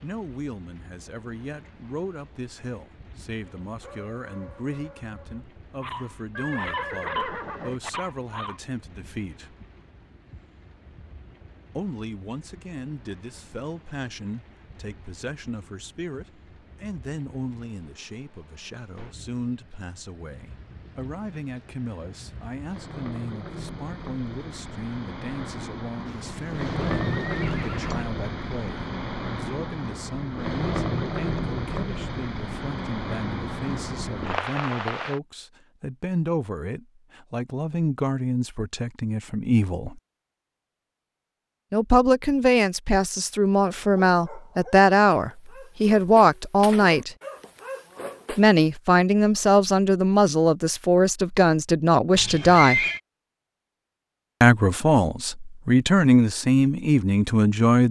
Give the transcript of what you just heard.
No wheelman has ever yet rode up this hill, save the muscular and gritty captain of the Fredonia Club, though several have attempted the feat. Only once again did this fell passion take possession of her spirit, and then only in the shape of a shadow soon to pass away. Arriving at Camillus, I asked the name of the sparkling little stream that dances along this fairy glen like a child at play, absorbing the sun rays and coquettishly reflecting them in the faces of the venerable oaks that bend over it like loving guardians protecting it from evil. No public conveyance passes through Montfermeil at that hour. He had walked all night. Many, finding themselves under the muzzle of this forest of guns, did not wish to die. Niagara Falls, returning the same evening to enjoy